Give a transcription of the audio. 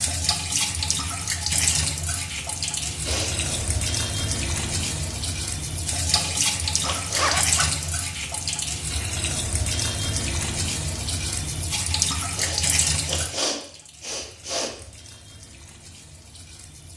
(no speech)